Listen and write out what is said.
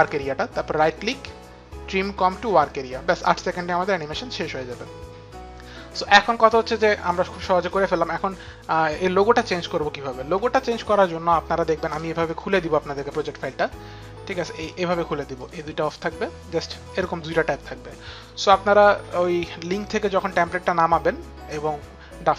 Work এরিয়াটা, তারপর right click trim com to work area, ব্যাস 8 সেকেন্ডে আমাদের অ্যানিমেশন শেষ হয়ে যাবে। সো এখন কথা হচ্ছে যে আমরা খুব সহজে করে ফেললাম, এখন এই লোগোটা চেঞ্জ করব কিভাবে। লোগোটা চেঞ্জ করার জন্য আপনারা দেখবেন আমি এভাবে খুলে দিব আপনাদেরকে প্রজেক্ট ফাইলটা, ঠিক আছে, এভাবে খুলে দিব, এই দুইটা অফ থাকবে, জাস্ট এরকম দুইটা ট্যাব থাকবে। সো আপনারা ওই লিঙ্ক থেকে যখন টেমপ্লেটটা নামাবেন এবং